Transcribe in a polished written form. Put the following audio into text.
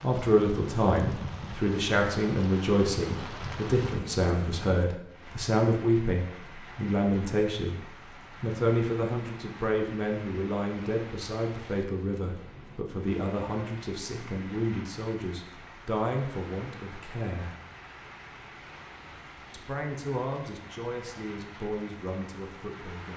After a little time, through the shouting and rejoicing, a different sound was heard, the sound of weeping and lamentation, not only for the hundreds of brave men who were lying dead beside the fatal river, but for the other hundreds of sick and wounded soldiers, dying for want of care. Sprang to arms as joyously as boys run to a football game.